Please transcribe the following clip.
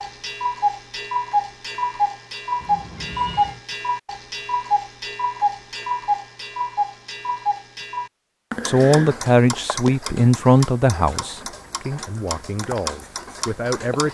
Saw the carriage sweep in front of the house. And walking dog, without ever